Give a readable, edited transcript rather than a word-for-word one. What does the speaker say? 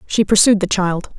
She pursued the child.